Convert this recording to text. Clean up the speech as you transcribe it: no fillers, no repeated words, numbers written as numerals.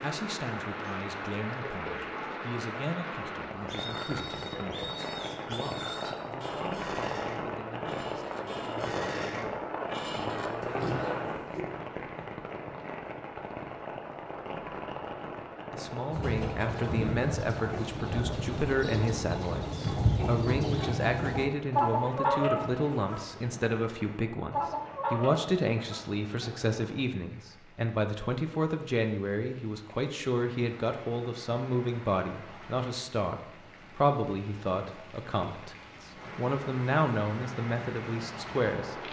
As he stands with eyes glaring upon him, he is again accosted by his inquisitive acquaintance, who asks if his father a small ring after the immense effort which produced Jupiter and his satellites, a ring which is aggregated into a multitude of little lumps instead of a few big ones. He watched it anxiously for successive evenings, and by the 24th of January he was quite sure he had got hold of some moving body, not a star, probably, he thought, a comet, one of them now known as the method of least squares.